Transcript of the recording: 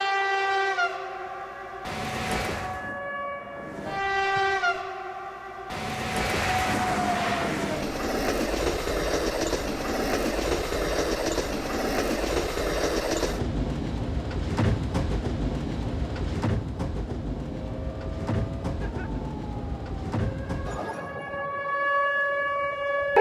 (no speech)